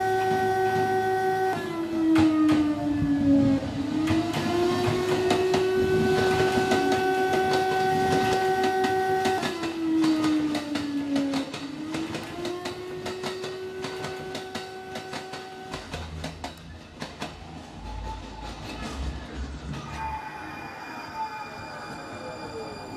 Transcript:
(no speech)